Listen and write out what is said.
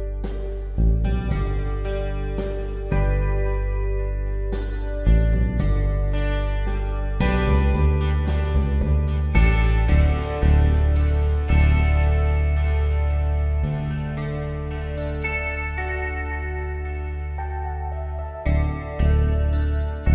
(no speech)